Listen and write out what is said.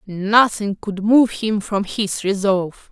Nothing could move him from his resolve.